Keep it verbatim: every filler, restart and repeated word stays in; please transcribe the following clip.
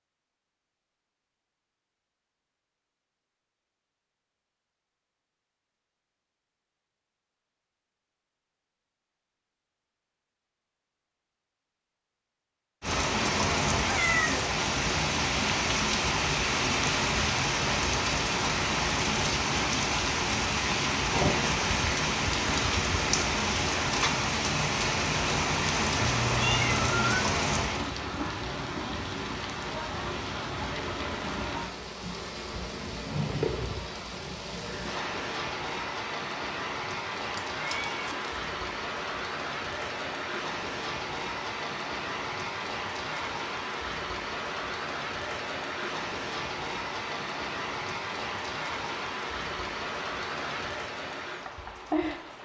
(no speech)